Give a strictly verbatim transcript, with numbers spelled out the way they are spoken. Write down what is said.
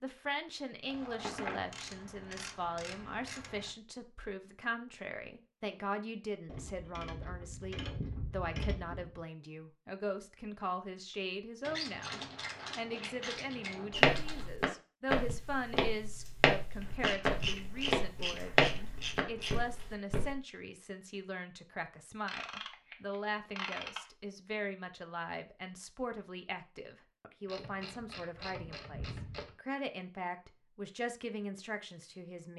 The French and English selections in this volume are sufficient to prove the contrary. Thank God you didn't, said Ronald earnestly, though I could not have blamed you. A ghost can call his shade his own now, and exhibit any mood he pleases. Though his fun is of comparatively recent origin, it's less than a century since he learned to crack a smile. The laughing ghost is very much alive and sportively active. He will find some sort of hiding place. Credit, in fact, was just giving instructions to his